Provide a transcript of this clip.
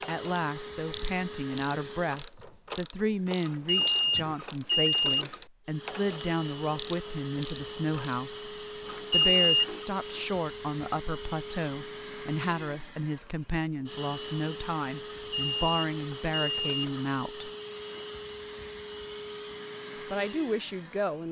At last, though panting and out of breath, the three men reached Johnson safely and slid down the rock with him into the snow house. The bears stopped short on the upper plateau, and Hatteras and his companions lost no time in barring and barricading them out. But I do wish you'd go and